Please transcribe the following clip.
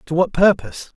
To what purpose?